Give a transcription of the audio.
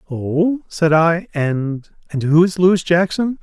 "Oh," said I, and who is Louis Jackson?"